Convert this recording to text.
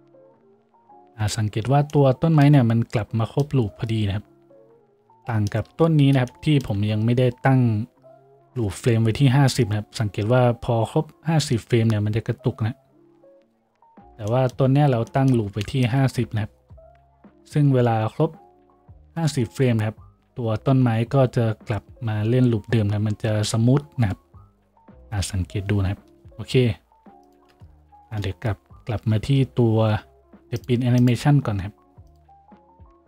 สังเกตว่าตัวต้นไม้เนี่ยมันกลับมาครบลูปพอดีนะครับต่างกับต้นนี้นะครับที่ผมยังไม่ได้ตั้งลูปเฟรมไว้ที่50นะครับสังเกตว่าพอครบ50เฟรมเนี่ยมันจะกระตุกนะแต่ว่าต้นนี้เราตั้งลูปไว้ที่50นะครับซึ่งเวลาครบ50เฟรมนะครับตัวต้นไม้ก็จะกลับมาเล่นลูปเดิมนะมันจะสมูทนะครับสังเกตดูนะครับโอเคเดี๋ยวกลับมาที่ตัวจะปิดแอนิเมชันก่อนครับ